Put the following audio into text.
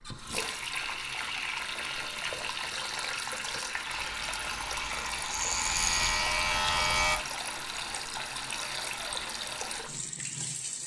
(no speech)